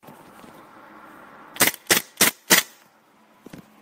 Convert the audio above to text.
(no speech)